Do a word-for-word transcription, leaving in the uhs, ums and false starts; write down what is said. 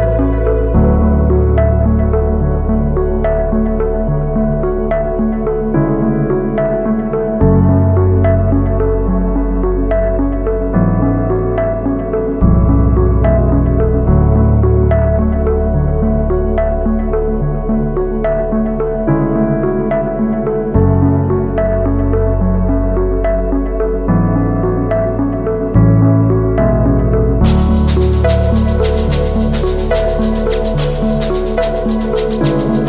(no speech)